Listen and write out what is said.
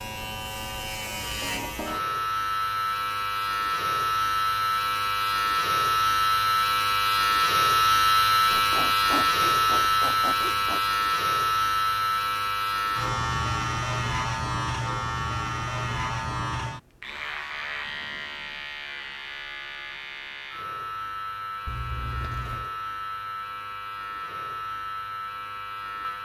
(no speech)